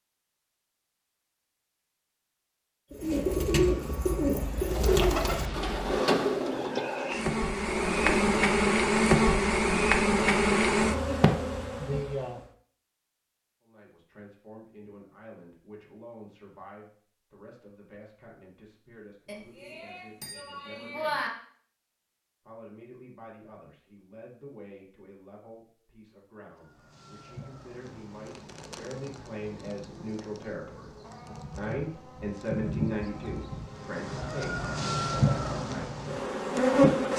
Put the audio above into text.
Was transformed into an island which alone survived. The rest of the vast continent disappeared as completely as if it had never been. Followed immediately by the others, he led the way to a level piece of ground, which he considered he might fairly claim as neutral territory. 9 and 1792, Francis King.